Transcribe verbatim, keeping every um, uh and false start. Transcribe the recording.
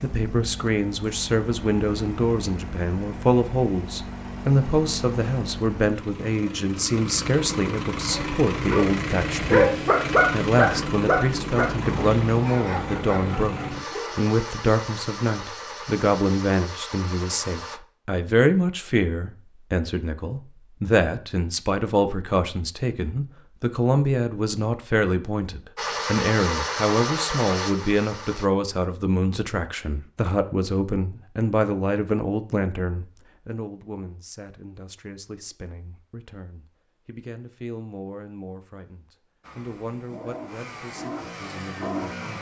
The paper screens which serve as windows and doors in Japan were full of holes, and the posts of the house were bent with age and seemed scarcely able to support the old thatched roof. At last, when the priest felt he could run no more, the dawn broke, and with the darkness of night the goblin vanished and he was safe. "I very much fear," answered Nicholl, "that, in spite of all precautions taken, the Columbiad was not fairly pointed. An error, however small, would be enough to throw us out of the moon's attraction." The hut was open, and by the light of an old lantern an old woman sat industriously spinning. Return. He began to feel more and more frightened, and to wonder what dreadful secret was in the room.